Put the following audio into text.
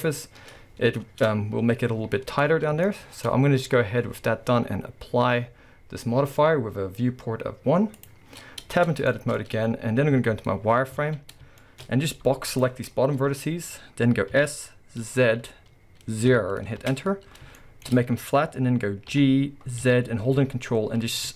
it will make it a little bit tighter down there. So I'm going to just go ahead with that done and apply this modifier with a viewport of 1. Tab into edit mode again, and then I'm going to go into my wireframe and just box select these bottom vertices, then go S, Z, 0 and hit enter to make them flat, and then go G, Z and hold in control and just